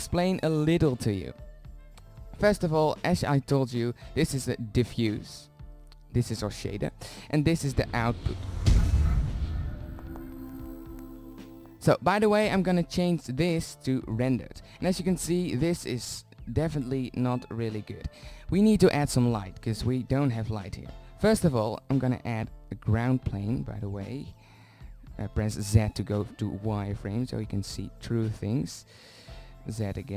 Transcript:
Explain a little to you. First of all, as I told you, this is a diffuse. This is our shader, and this is the output. So, by the way, I'm gonna change this to rendered. And as you can see, this is definitely not really good. We need to add some light, because we don't have light here. First of all, I'm gonna add a ground plane, by the way. Press Z to go to wireframe, so you can see through things. Z again.